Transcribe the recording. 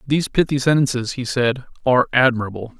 These pithy sentences, he said, are admirable.